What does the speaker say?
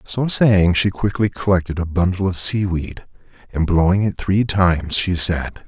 So saying, she quickly collected a bundle of seaweed, and blowing it 3 times, she said,